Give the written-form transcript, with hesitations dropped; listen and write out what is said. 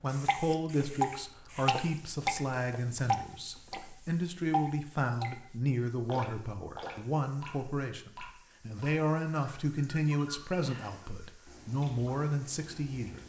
When the coal districts are heaps of slag and cinders, industry will be found near the water power, one corporation, and they are enough to continue its present output no more than 60 years.